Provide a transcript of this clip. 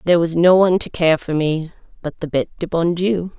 There was no one to care for me but the bête du bon Dieu.